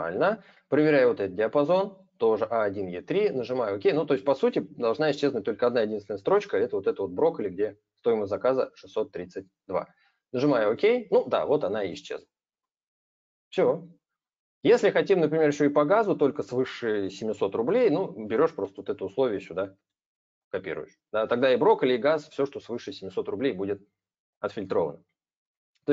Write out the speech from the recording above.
Правильно. Проверяю вот этот диапазон, тоже А1, Е3, нажимаю ОК. Ну, то есть, по сути, должна исчезнуть только одна единственная строчка, это вот эта вот брокколи, где стоимость заказа 632. Нажимаю ОК, ну да, вот она и исчезла. Все. Если хотим, например, еще и по газу, только свыше 700 рублей, ну, берешь просто вот это условие сюда, копируешь. Да, тогда и брокколи, и газ, все, что свыше 700 рублей, будет отфильтровано.